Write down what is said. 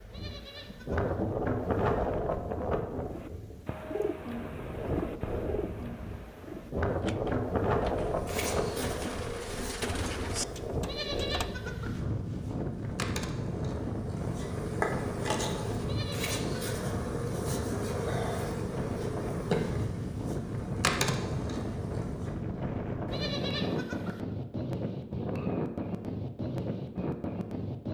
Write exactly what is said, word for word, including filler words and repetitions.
(no speech)